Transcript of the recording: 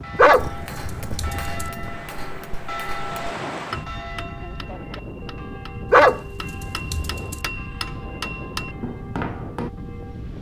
(no speech)